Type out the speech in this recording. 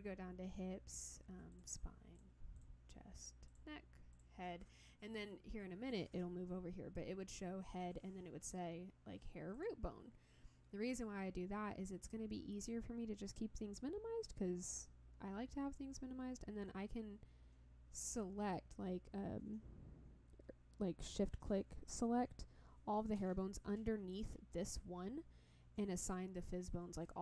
Go down to hips, spine, chest, neck, head, and then here in a minute it'll move over here, but it would show head and then it would say like hair root bone. The reason why I do that is it's going to be easier for me to just keep things minimized, because I like to have things minimized, and then I can select like shift click select all of the hair bones underneath this one and assign the fizz bones like all